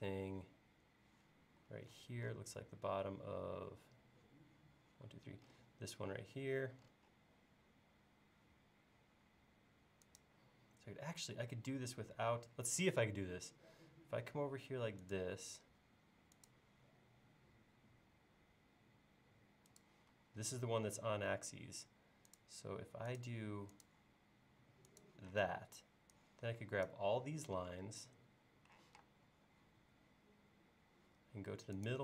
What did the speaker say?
thing right here. It looks like the bottom of 1, 2, 3. This one right here. So I could do this without, let's see if I could do this. If I come over here like this, this is the one that's on axes. So if I do that, then I could grab all these lines and go to the middle